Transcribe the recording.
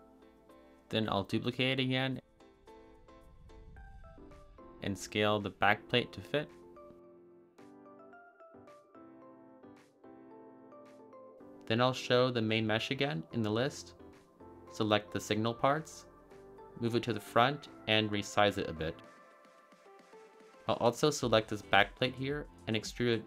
Then I'll duplicate it again and scale the back plate to fit. Then I'll show the main mesh again in the list. Select the signal parts, move it to the front, and resize it a bit. I'll also select this back plate here and extrude it